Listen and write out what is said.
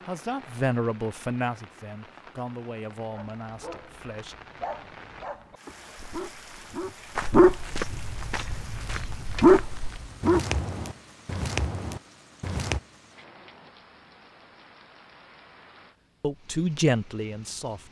Has that venerable fanatic then gone the way of all monastic flesh? Spoke too gently and softly.